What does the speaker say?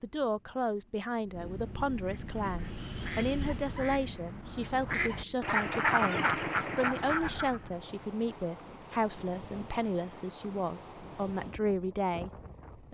The door closed behind her with a ponderous clang, and in her desolation she felt as if shut out of home, from the only shelter she could meet with, houseless and penniless as she was, on that dreary day.